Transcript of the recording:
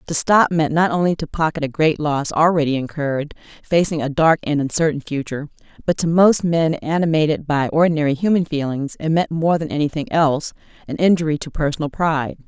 To stop meant not only to pocket a great loss already incurred, facing a dark and uncertain future, but to most men animated by ordinary human feelings, it meant more than anything else, an injury to personal pride.